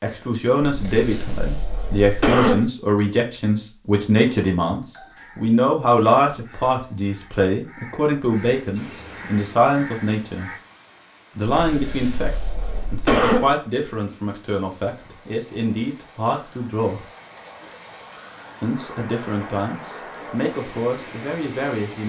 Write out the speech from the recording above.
Exclusiones debitare, the exclusions or rejections which nature demands. We know how large a part these play, according to Bacon, in the science of nature. The line between fact and something quite different from external fact is indeed hard to draw. Hence, at different times, make of course very various